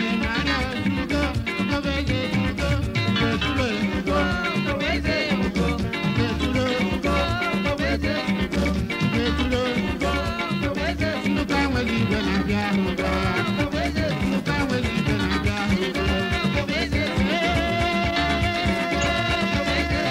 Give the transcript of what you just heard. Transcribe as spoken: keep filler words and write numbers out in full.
(no speech)